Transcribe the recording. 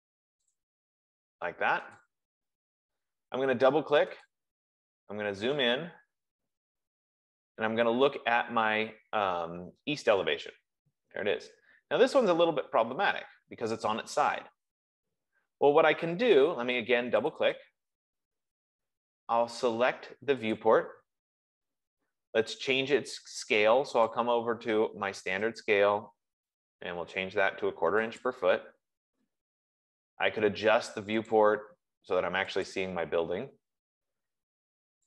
like that. I'm going to double click. I'm going to zoom in, and I'm going to look at my east elevation. There it is. Now this one's a little bit problematic because it's on its side. Well, what I can do, let me again double click. I'll select the viewport. Let's change its scale. So I'll come over to my standard scale and we'll change that to 1/4 inch per foot. I could adjust the viewport so that I'm actually seeing my building.